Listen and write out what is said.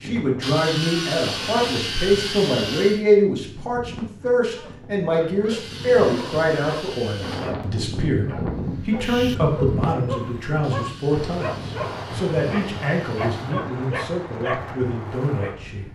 She would drive me at a heartless pace till my radiator was parched with thirst and my gears barely cried out for oil. Disappeared. He turned up the bottoms of the trousers 4 times, so that each ankle was neatly encircled with a donut shape.